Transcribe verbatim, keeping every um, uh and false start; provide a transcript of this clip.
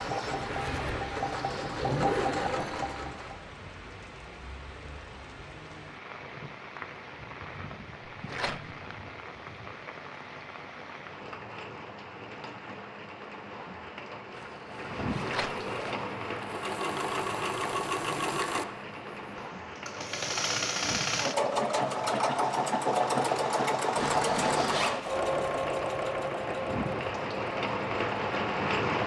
(no speech)